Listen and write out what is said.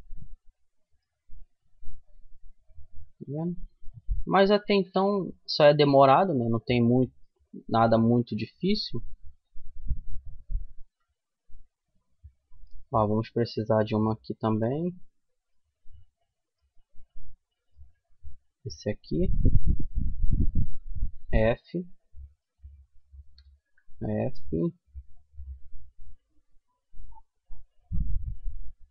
Mas até então só é demorado, né? Não tem nada muito difícil. Ó, vamos precisar de uma aqui também. Esse aqui. F.